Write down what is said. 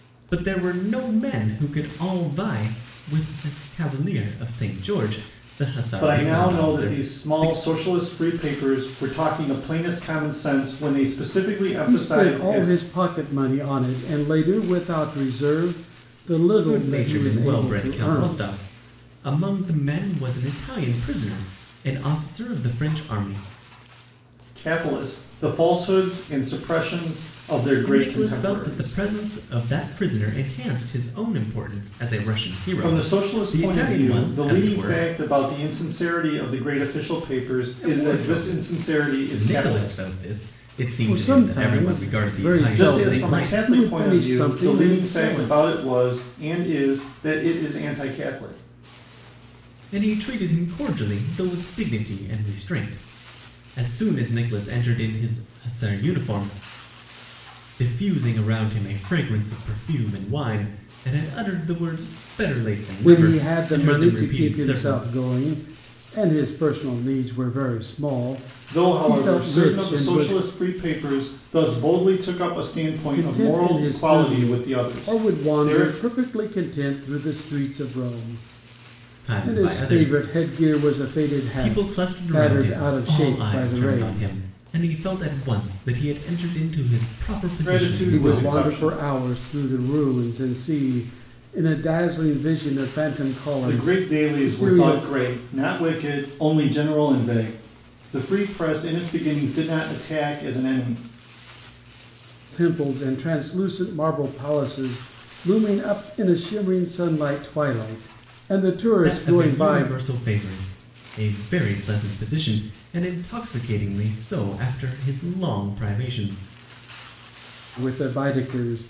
but there were no men who could all vie with the Cavalier of St. George, the Hussar. But I now know that these small socialist free papers were talking the plainest common sense when they specifically emphasized... He spent all his pocket money on it, and later, without reserve, the little that he was able to earn. Among the men was an Italian prisoner, an officer of the French army. Capitalists, the falsehoods and suppressions of their great contemporaries. Nicholas felt that the presence of that prisoner enhanced his own importance as a Russian hero. From the socialist point of view, the leading fact about the insincerity of the great official papers is that this insincerity is capitalist. Felt this. It seemed to him that everyone regarded the Italian just as from a Catholic point of view, the leading fact about it was, and is, that it is anti-Catholic. And he treated him cordially, though with dignity and restraint. As soon as Nicholas entered in his hussar uniform, diffusing around him a fragrance of perfume and wine, and had uttered the words "better late than never." When he had the money to keep himself going, and his personal needs were very small, though, however, certain of the socialist free papers thus boldly took up a standpoint of moral equality with the others, or would wander perfectly content through the streets of Rome. And his favorite headgear was a faded hat, battered out of shape by the rain. And he felt at once that he had entered into his proper position. He would wander for hours through the ruins and see, in a dazzling vision of phantom colors, the great dailies were thought great, not wicked, only general and vague. The free press in its beginnings did not attack as an enemy. Temples and translucent marble palaces looming up in a shimmering sunlight twilight, and the tourists going by. Universal favorite, a very pleasant position, and intoxicatingly so after his long privation. With the Baedekers,